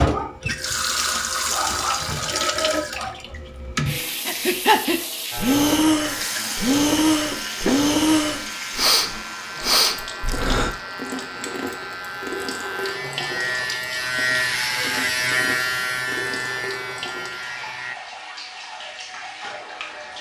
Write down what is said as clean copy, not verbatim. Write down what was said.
(no speech)